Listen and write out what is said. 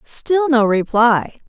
Still no reply.